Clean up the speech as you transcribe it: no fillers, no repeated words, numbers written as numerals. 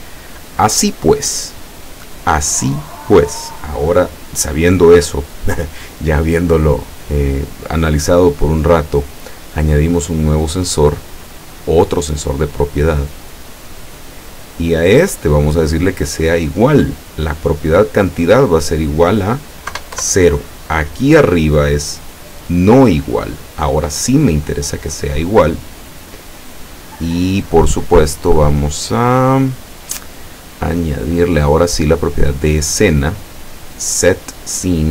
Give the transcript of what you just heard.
Así pues, ahora sabiendo eso, ya habiéndolo analizado por un rato, añadimos un nuevo sensor, otro sensor de propiedad, y a este vamos a decirle que sea igual. La propiedad cantidad va a ser igual a 0. Aquí arriba es no igual. Ahora sí me interesa que sea igual. Y por supuesto vamos a añadirle ahora sí la propiedad de escena, set scene,